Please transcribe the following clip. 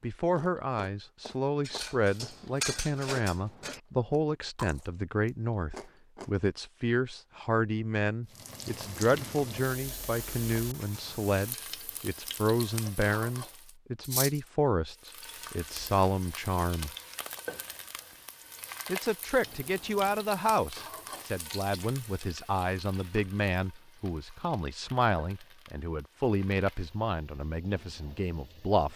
Before her eyes slowly spread, like a panorama, the whole extent of the great North, with its fierce, hardy men, its dreadful journeys by canoe and sled, its frozen barrens, its mighty forests, its solemn charm. "It's a trick to get you out of the house," said Gladwin, with his eyes on the big man, who was calmly smiling, and who had fully made up his mind on a magnificent game of bluff.